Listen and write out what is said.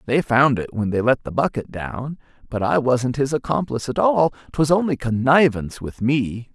They found it when they let the bucket down, but I wasn't his accomplice at all. 'Twas only connivance with me.